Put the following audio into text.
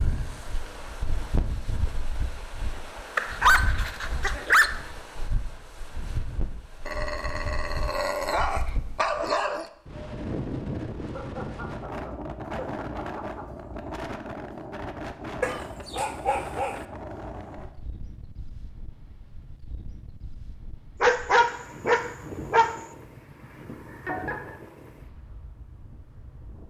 (no speech)